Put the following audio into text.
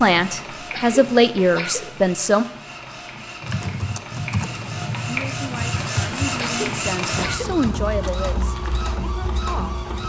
plant has of late years been so enjoyable is they grow tall